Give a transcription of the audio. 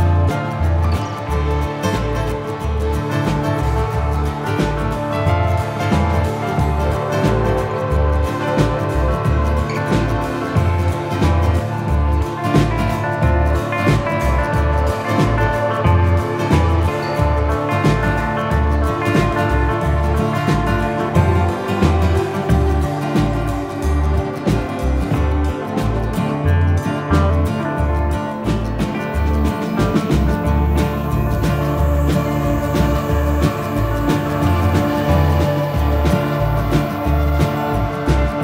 (no speech)